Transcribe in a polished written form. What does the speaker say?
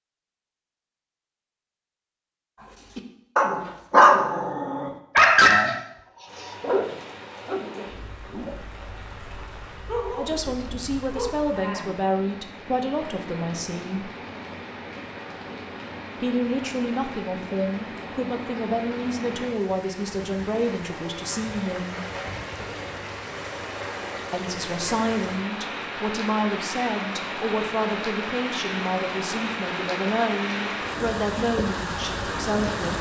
I just wanted to see where the spellbanks were buried. Quite a lot of them, I see. He knew literally nothing of them, could not think of any reason at all why this Mr. John Braden should wish to see him. Alexis was silent. What he might have said, or what further provocation he might have received made him never known, for at that moment she himself walked